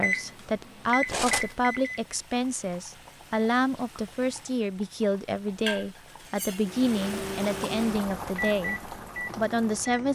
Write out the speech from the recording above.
that out of the public expenses, a lamb of the first year be killed every day, at the beginning and at the ending of the day. But on the 7th